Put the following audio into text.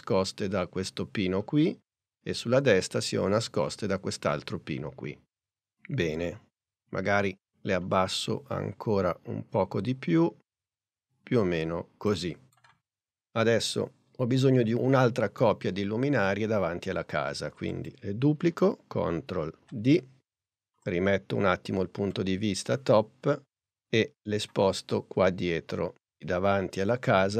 nascoste da questo pino qui e sulla destra siano nascoste da quest'altro pino qui. Bene, magari le abbasso ancora un poco di più o meno così. Adesso ho bisogno di un'altra coppia di luminarie davanti alla casa, quindi le duplico, CTRL D, rimetto un attimo il punto di vista top e le sposto qua dietro davanti alla casa